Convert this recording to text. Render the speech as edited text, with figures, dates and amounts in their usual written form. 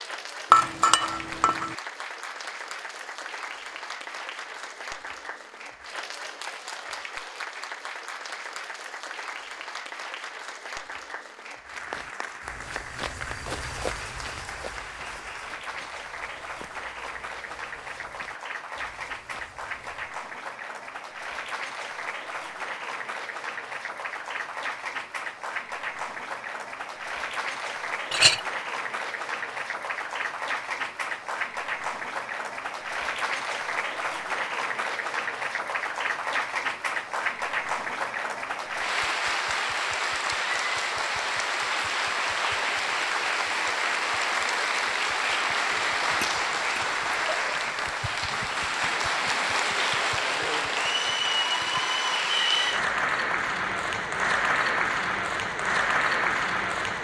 (no speech)